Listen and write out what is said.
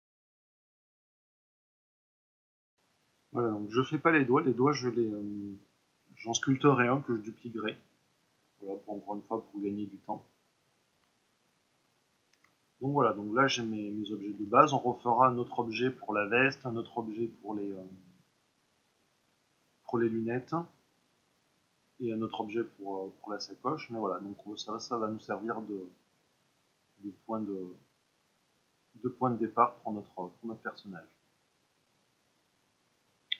Voilà, donc je fais pas les doigts j'en sculpterai un que je dupliquerai. Voilà, encore une fois, pour gagner du temps. Donc voilà, donc là j'ai mes objets de base. On refera un autre objet pour la veste, un autre objet pour les lunettes, et un autre objet pour la sacoche. Mais voilà, donc ça va nous servir de point de départ pour notre personnage.